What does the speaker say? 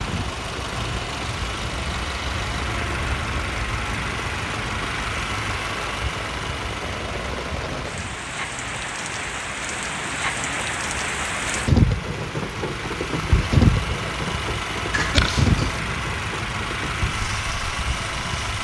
(no speech)